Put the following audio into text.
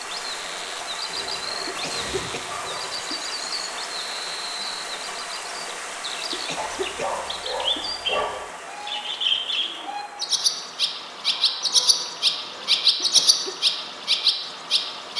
(no speech)